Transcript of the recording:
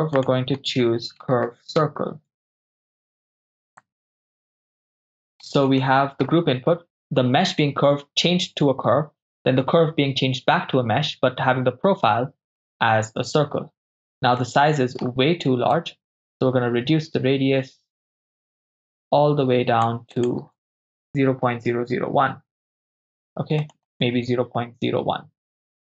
we're going to choose curve circle. So we have the group input, the mesh being curved changed to a curve, then the curve being changed back to a mesh, but having the profile as a circle. Now the size is way too large, so we're going to reduce the radius all the way down to 0.001. Okay, maybe 0.01.